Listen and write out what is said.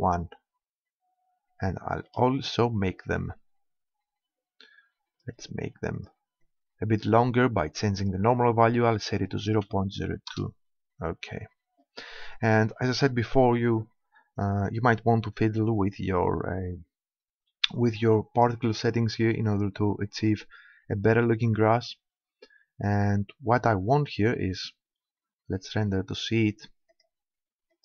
1. And I'll also make them. Let's make them a bit longer by changing the normal value. I'll set it to 0.02. Okay. And as I said before, you might want to fiddle with your particle settings here in order to achieve a better looking grass. And what I want here is, let's render to see it.